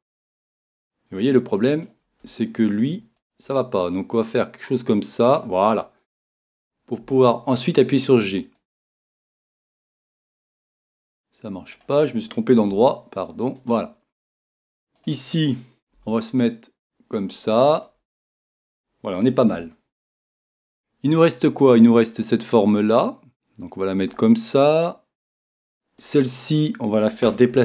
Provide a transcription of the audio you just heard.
Vous voyez, le problème, c'est que lui, ça va pas. Donc on va faire quelque chose comme ça, voilà, pour pouvoir ensuite appuyer sur G. Ça marche pas, je me suis trompé d'endroit, pardon, voilà. Ici, on va se mettre comme ça. Voilà, on est pas mal. Il nous reste quoi? Il nous reste cette forme-là. Donc on va la mettre comme ça. Celle-ci, on va la faire déplacer